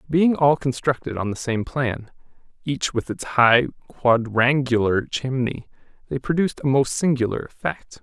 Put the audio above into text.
being all constructed on the same plan, each with its high quadrangular chimney, they produced a most singular effect.